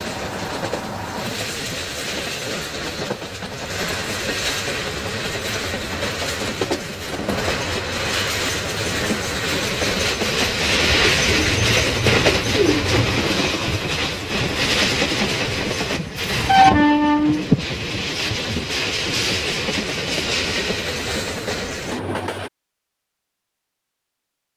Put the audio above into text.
(no speech)